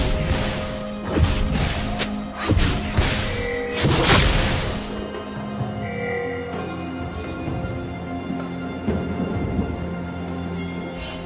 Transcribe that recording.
(no speech)